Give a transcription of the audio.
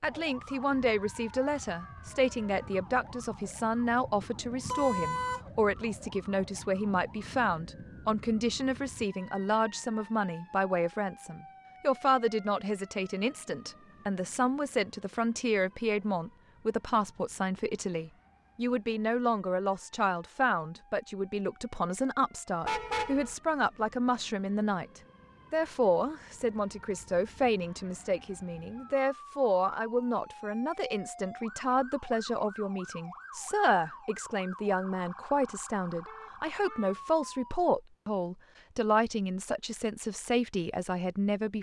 At length, he one day received a letter stating that the abductors of his son now offered to restore him, or at least to give notice where he might be found, on condition of receiving a large sum of money by way of ransom. Your father did not hesitate an instant, and the sum was sent to the frontier of Piedmont with a passport signed for Italy. You would be no longer a lost child found, but you would be looked upon as an upstart who had sprung up like a mushroom in the night. "Therefore," said Monte Cristo, feigning to mistake his meaning, "therefore I will not for another instant retard the pleasure of your meeting." "Sir," exclaimed the young man, quite astounded, "I hope no false report," delighting in such a sense of safety as I had never before